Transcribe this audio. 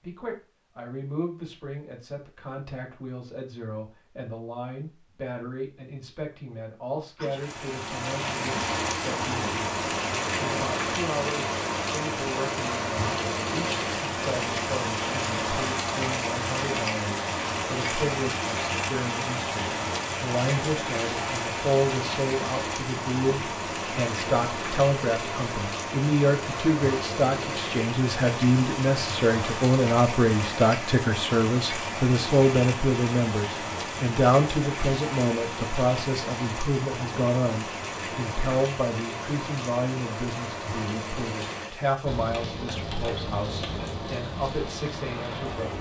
Be quick!" I removed the spring and set the contact wheels at 0, and the line, battery, and inspecting men all scattered through the tunnel and caves that greeted me. In about 2 hours, things were working well. Each subscriber pledged to pay spring $100 for the privilege of securing the industry. The lines were started, and the pole was sold out to the Gould and Stock Telegraph Company. In New York, the 2 great stock exchanges have deemed it necessary to own and operate a stock ticker service for the sole benefit of their members, and down to the present moment the process of improvement has gone on, impelled by the increasing volume of business to be reported. Half a mile to Mr. Pope's house, and up at 6 a.m. for breakfast.